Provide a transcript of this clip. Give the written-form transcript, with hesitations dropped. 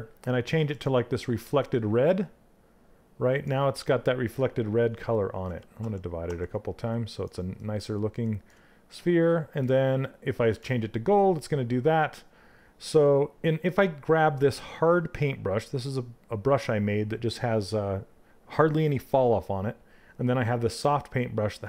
and I change it to like this reflected red, right? Now it's got that reflected red color on it. I'm going to divide it a couple times so it's a nicer looking sphere. And then if I change it to gold, it's going to do that. So if I grab this hard paintbrush, this is a brush I made that just has hardly any fall off on it. And then I have this soft paintbrush that